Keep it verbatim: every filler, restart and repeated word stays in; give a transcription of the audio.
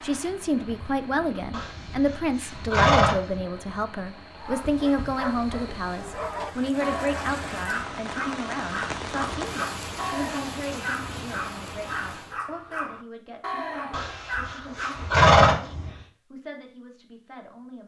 She soon seemed to be quite well again, and the prince, delighted to have been able to help her, was thinking of going home to the palace when he heard a great outcry, and turning around, saw Celia, who was being carried against the wall in a great house, so afraid that he would get too fat, that she consulted the who said that he was to be fed only